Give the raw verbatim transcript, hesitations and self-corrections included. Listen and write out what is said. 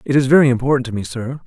It is very important to me, sir.